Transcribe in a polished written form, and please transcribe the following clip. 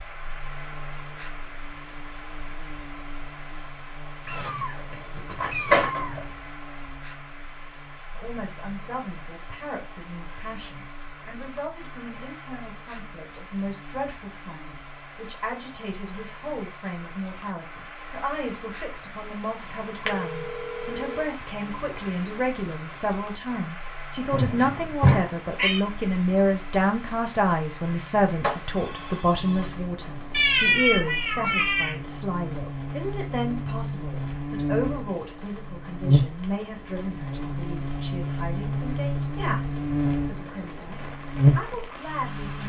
almost ungovernable paroxysm of passion, and resulted from an internal conflict of the most dreadful kind, which agitated his whole frame of mortality. Her eyes were fixed upon the moss-covered ground, and her breath came quickly and irregularly several times. She thought of nothing whatever but the look in Amira's downcast eyes when the servants had talked of the bottomless water, the eerie, satisfied, sly look. Isn't it then possible that overwrought physical condition may have driven her to the belief that she is hiding from danger? Yeah, said the princess. I will gladly